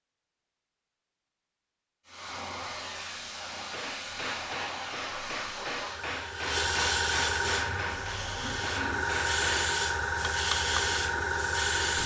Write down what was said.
(no speech)